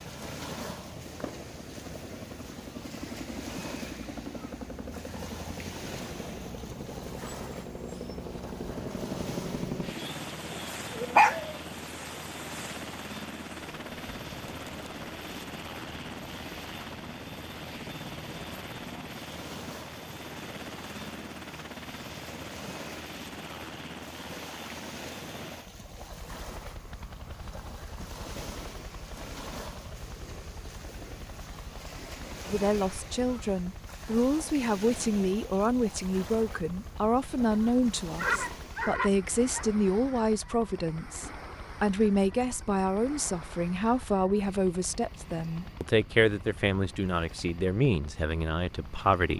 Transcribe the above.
With their lost children, rules we have wittingly or unwittingly broken are often unknown to us, but they exist in the all-wise providence, and we may guess by our own suffering how far we have overstepped them. Take care that their families do not exceed their means, having an eye to poverty,